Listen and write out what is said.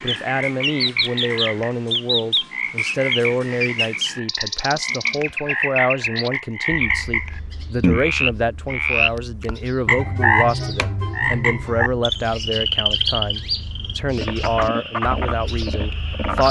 If Adam and Eve, when they were alone in the world, instead of their ordinary night's sleep, had passed the whole 24 hours in one continued sleep, the duration of that 24 hours had been irrevocably lost to them, and been forever left out of their account of time. Eternity are, not without reason, thought